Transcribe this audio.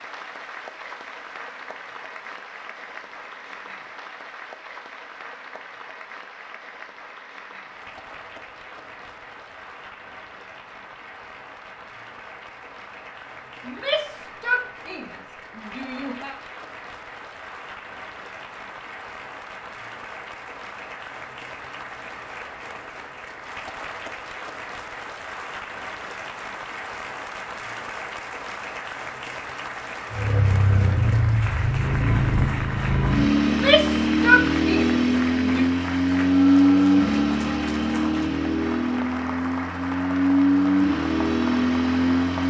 Mr. Ink, do you have...